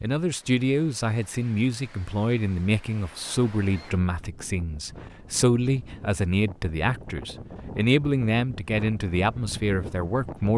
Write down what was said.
In other studios, I had seen music employed in the making of soberly dramatic scenes, solely as an aid to the actors, enabling them to get into the atmosphere of their work more